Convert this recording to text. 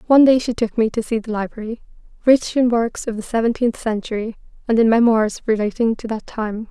One day she took me to see the library, rich in works of the 17th century and in memoirs relating to that time.